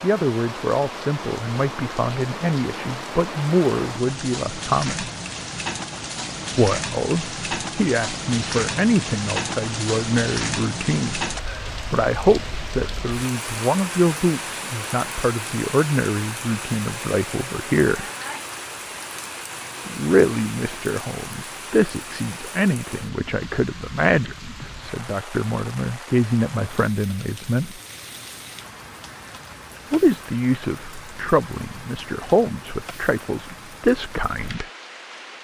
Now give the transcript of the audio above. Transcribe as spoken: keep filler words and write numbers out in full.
The other words were all simple and might be found in any issue, but more would be less common. Well, he asked me for anything outside the ordinary routine, but I hope that to lose one of your boots is not part of the ordinary routine of life over here. Really, Mister Holmes, this exceeds anything which I could have imagined, said Doctor Mortimer, gazing at my friend in amazement. What is the use of troubling Mister Holmes with trifles of this kind?